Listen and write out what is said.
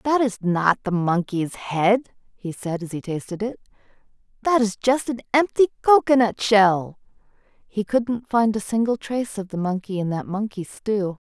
"That is not the monkey's head," he said as he tasted it. "That is just an empty coconut shell." He couldn't find a single trace of the monkey in that monkey stew.